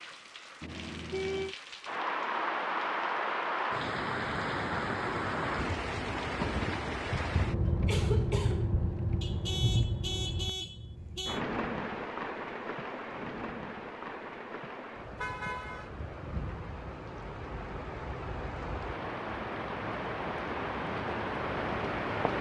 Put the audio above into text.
(no speech)